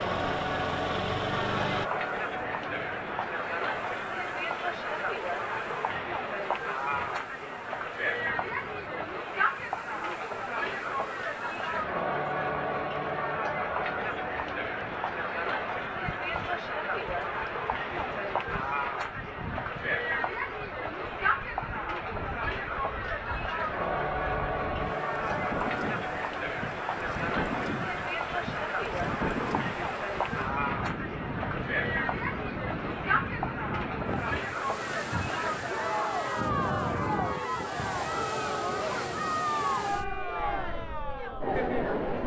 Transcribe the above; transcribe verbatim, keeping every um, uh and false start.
(no speech)